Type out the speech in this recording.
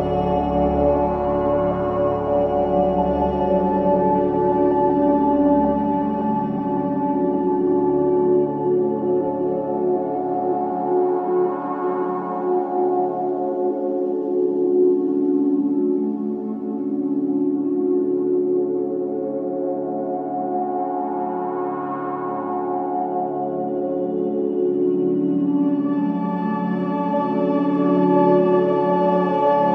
(no speech)